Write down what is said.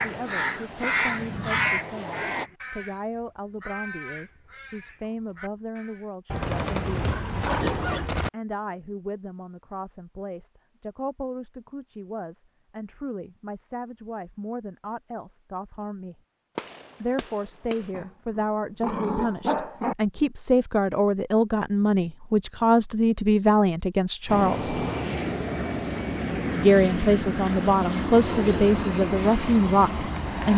The other, who personally pledged the same, to Gaio Aldobrandi is, whose fame above there in the world should let them be. And I, who with them on the cross emplaced, Jacopo Rusticucci was, and truly, my savage wife more than aught else doth harm me. Therefore stay here, for thou art justly punished, and keep safeguard o'er the ill-gotten money, which caused thee to be valiant against Charles. Gerion places on the bottom, close to the bases of the rough-hewn rock, and